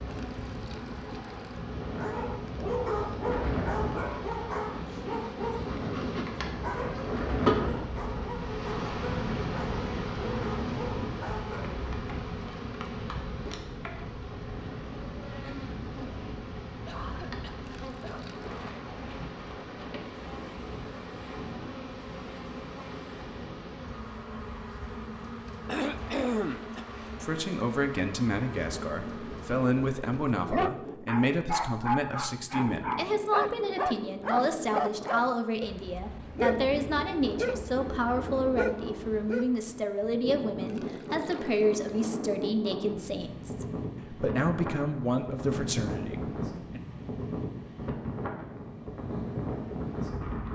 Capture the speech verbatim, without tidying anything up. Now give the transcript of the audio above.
Switching over again to Madagascar, fell in with Ambonavoula and made up his complement of sixty men. It has long been an opinion, well established all over India, that there is not a nature so powerful a remedy for removing the sterility of women as the prayers of these sturdy, naked saints. But now become one of the fraternity.